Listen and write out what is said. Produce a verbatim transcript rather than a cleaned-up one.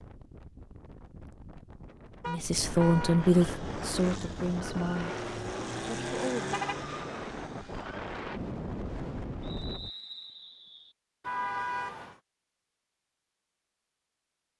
Missus Thornton with a sort of grim smile.